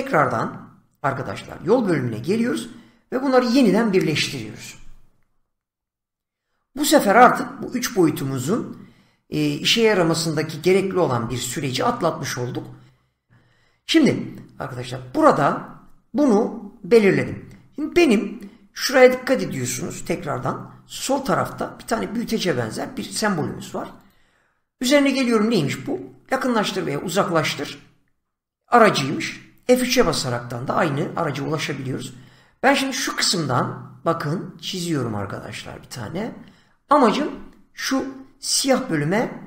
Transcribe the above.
Tekrardan arkadaşlar yol bölümüne geliyoruz ve bunları yeniden birleştiriyoruz. Bu sefer artık bu 3 boyutumuzun işe yaramasındaki gerekli olan bir süreci atlatmış olduk. Şimdi arkadaşlar burada bunu belirledim. Şimdi benim şuraya dikkat ediyorsunuz tekrardan. Sol tarafta bir tane büyütece benzer bir sembolümüz var. Üzerine geliyorum, neymiş bu? Yakınlaştır veya uzaklaştır aracıymış. F3'e basaraktan da aynı araca ulaşabiliyoruz. Ben şimdi şu kısımdan bakın çiziyorum arkadaşlar bir tane. Amacım şu siyah bölüme